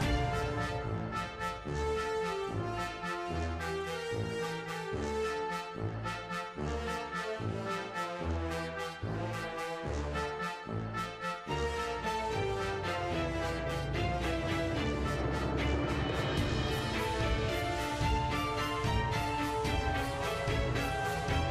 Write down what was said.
(no speech)